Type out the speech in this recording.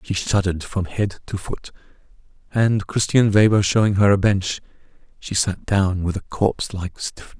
She shuddered from head to foot, and Christian Weber showing her a bench, she sat down with a corpse-like stiffness.